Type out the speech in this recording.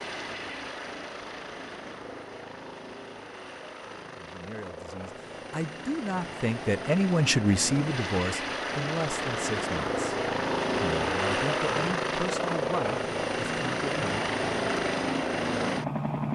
I do not think that anyone should receive a divorce in less than 6 months. I think that any personal right